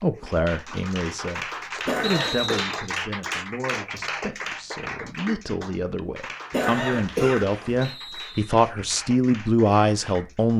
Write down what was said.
Oh, Claire, Ingrid said. What a devil you could have been if the Lord had just bent you so a little the other way. Come here in Philadelphia? He thought her steely blue eyes held only